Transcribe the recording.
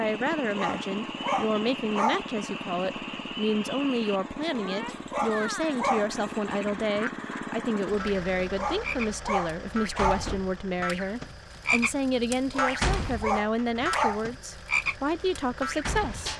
I rather imagine your making the match, as you call it, means only you're planning it. You're saying to yourself one idle day, I think it would be a very good thing for Miss Taylor if Mr. Weston were to marry her. And saying it again to yourself every now and then afterwards. Why do you talk of success?